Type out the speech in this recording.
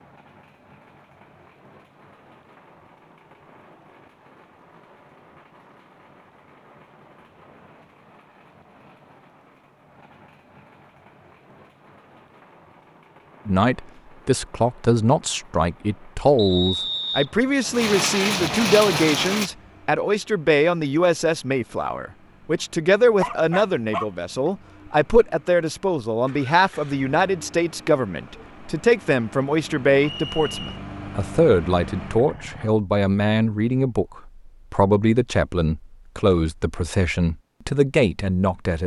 Night. This clock does not strike, it tolls. I previously received the 2 delegations at Oyster Bay on the USS Mayflower, which together with another naval vessel, I put at their disposal on behalf of the United States government to take them from Oyster Bay to Portsmouth. A third lighted torch, held by a man reading a book, probably the chaplain, closed the procession to the gate and knocked at it.